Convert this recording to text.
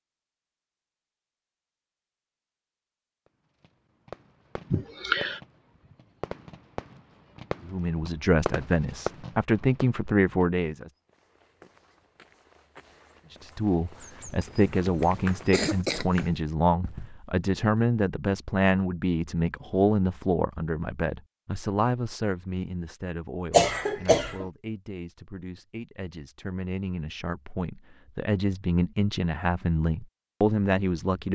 The woman was addressed at Venice. After thinking for 3 or 4 days, a tool as thick as a walking stick and 20 inches long, I determined that the best plan would be to make a hole in the floor under my bed. My saliva served me in the stead of oil, and I boiled 8 days to produce 8 edges terminating in a sharp point, the edges being 1.5 inches in length. I told him that he was lucky to